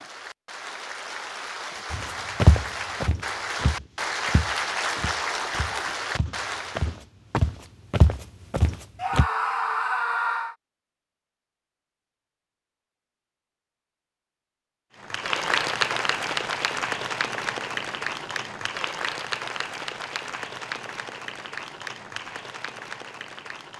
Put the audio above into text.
(no speech)